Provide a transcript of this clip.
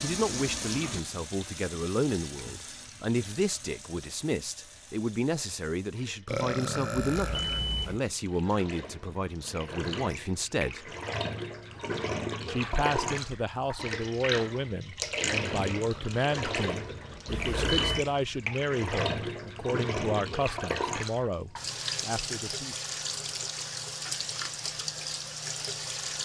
He did not wish to leave himself altogether alone in the world, and if this Dick were dismissed, it would be necessary that he should provide himself with another, unless he were minded to provide himself with a wife instead. She passed into the house of the royal women, and by your command, King, it was fixed that I should marry her, according to our customs, tomorrow, after the feast.